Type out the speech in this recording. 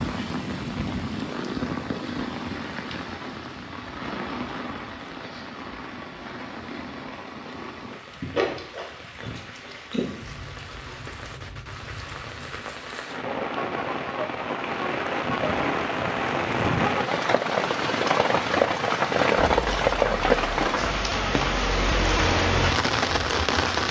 (no speech)